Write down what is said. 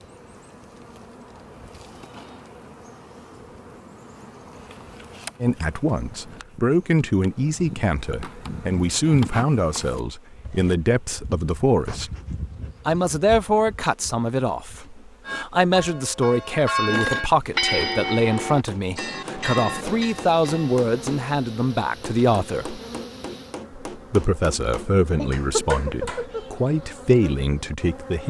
And at once broke into an easy canter, and we soon found ourselves in the depths of the forest. I must therefore cut some of it off. I measured the story carefully with a pocket tape that lay in front of me, cut off 3,000 words and handed them back to the author. The professor fervently responded, quite failing to take the hint.